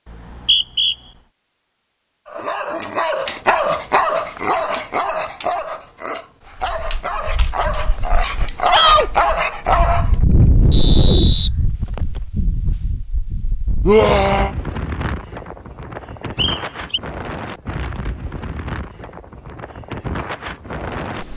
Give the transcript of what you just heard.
(no speech)